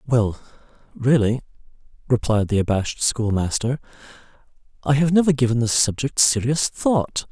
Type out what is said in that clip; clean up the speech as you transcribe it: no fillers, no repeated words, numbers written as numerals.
"Well, really," replied the abashed schoolmaster, "I have never given this subject serious thought.